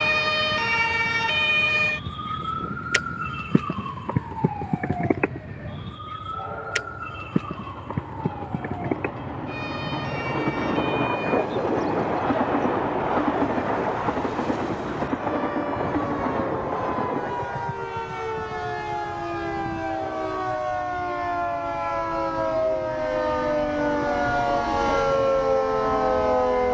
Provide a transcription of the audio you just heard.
(no speech)